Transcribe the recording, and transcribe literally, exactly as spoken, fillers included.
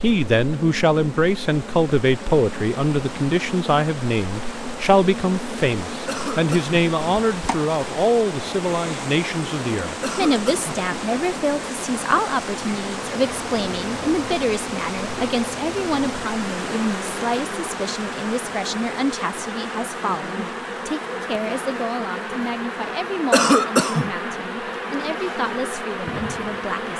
He, then, who shall embrace and cultivate poetry under the conditions I have named, shall become famous, and his name honored throughout all the civilized nations of the earth. Men of this staff never fail to seize all opportunities of exclaiming, in the bitterest manner, against everyone upon whom even the slightest suspicion of indiscretion or unchastity has fallen, taking care as they go along to magnify every moment into the mountain, and every thoughtless freedom into the blackest